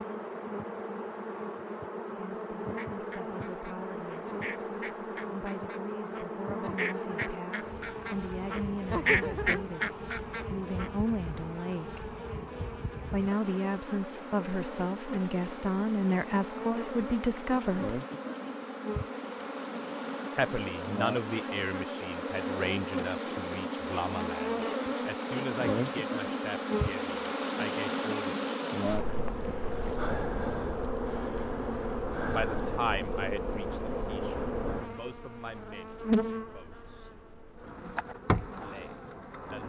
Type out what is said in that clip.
By degrees, the horrible nausea passed, and the agony in her heart faded, moving only into Lake. By now, the absence of herself and Gaston and their escort would be discovered. Happily, none of the air machines had range enough to reach Vlamaland. As soon as I could get my staff together, I gave orders. By the time I had reached the seashore, most of my men were in boats. Lay, a